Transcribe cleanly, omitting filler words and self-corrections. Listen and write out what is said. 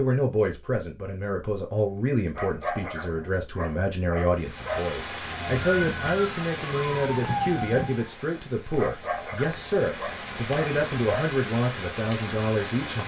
There were no boys present, but in Mariposa, all really important speeches are addressed to an imaginary audience of boys. I tell you, if I was to make $1 million out of this QB, I'd give it straight to the poor. Yes, sir. Divide it up into 100 lots of $1,000 each and